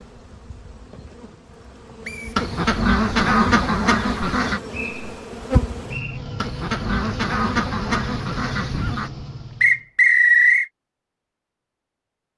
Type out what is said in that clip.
(no speech)